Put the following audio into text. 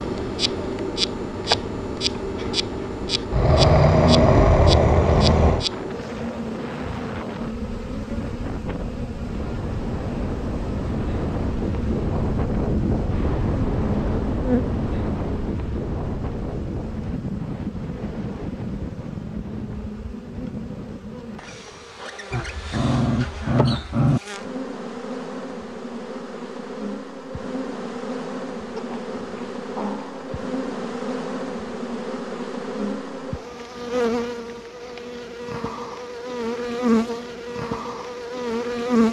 (no speech)